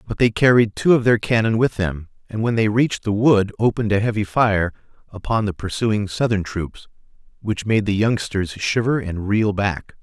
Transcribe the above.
But they carried 2 of their cannon with them, and when they reached the wood, opened a heavy fire upon the pursuing Southern troops, which made the youngsters shiver and reel back.